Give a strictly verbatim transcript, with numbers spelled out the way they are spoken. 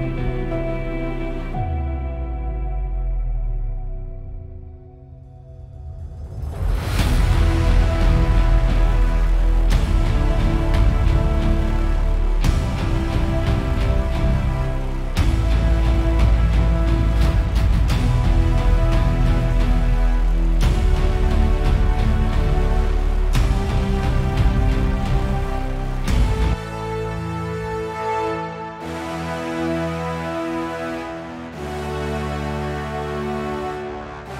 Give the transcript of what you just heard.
(no speech)